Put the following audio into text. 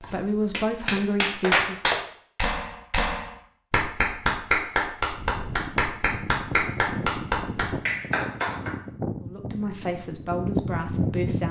but we was both hungry, thirsty. Looked in my face as bold as brass and burst out